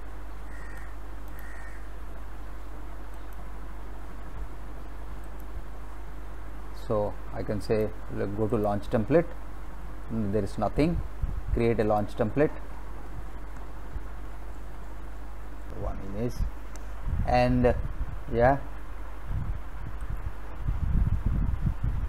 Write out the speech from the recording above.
So I can say go to launch template, there is nothing, create a launch template, one image, and yeah,